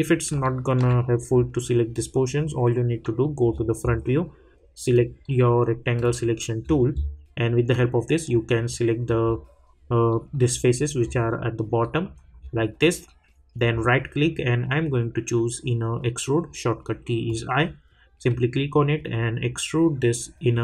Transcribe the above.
If it's not gonna helpful to select these portions, all you need to do, go to the front view, select your rectangle selection tool, and with the help of this you can select the these faces which are at the bottom like this. Then right click, and I'm going to choose inner extrude. Shortcut key is I. Simply click on it and extrude this inner